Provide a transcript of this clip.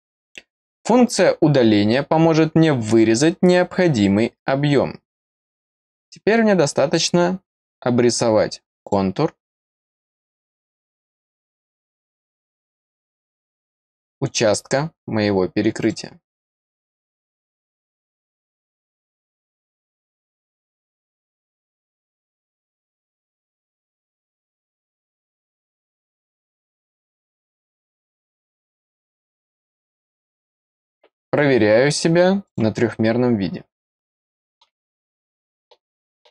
Функция удаления поможет мне вырезать необходимый объем. Теперь мне достаточно обрисовать контур, участка моего перекрытия. Проверяю себя на трехмерном виде.